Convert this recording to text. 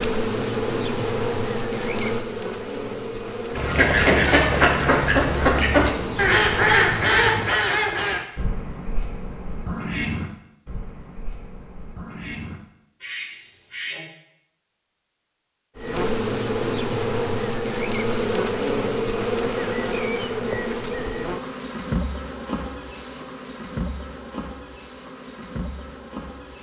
(no speech)